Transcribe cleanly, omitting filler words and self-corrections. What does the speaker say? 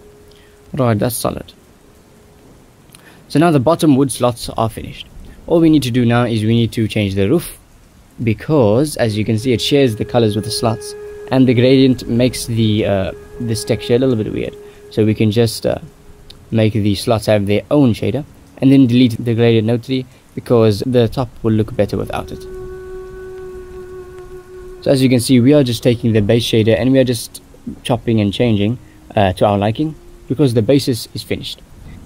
Right, that's solid. So now the bottom wood slots are finished. All we need to do now is we need to change the roof, because as you can see it shares the colors with the slots, and the gradient makes this texture a little bit weird. So we can just make the slots have their own shader and then delete the gradient node 3, because the top will look better without it. So as you can see, we are just taking the base shader and we are just chopping and changing to our liking, because the basis is finished.